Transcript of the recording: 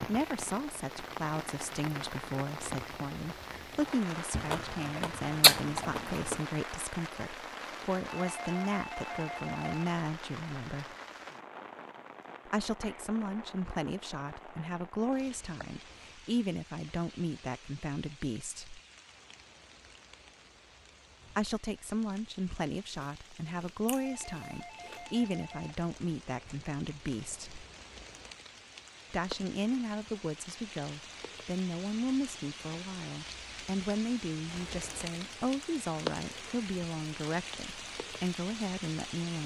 "Never saw such clouds of stingers before," said Corny, looking at his scratched hands and rubbing his hot face in great discomfort, for it was the gnat that drove the lion mad, you remember. "I shall take some lunch and plenty of shot, and have a glorious time, even if I don't meet that confounded beast." "I shall take some lunch and plenty of shot, and have a glorious time, even if I don't meet that confounded beast. Dashing in and out of the woods as we go, then no one will miss me for a while, and when they do, you just say, 'Oh, he's all right, he'll be along directly,' and go ahead and let me alone."